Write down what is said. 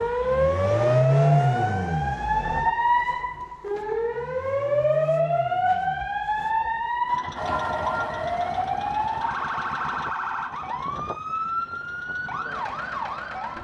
(no speech)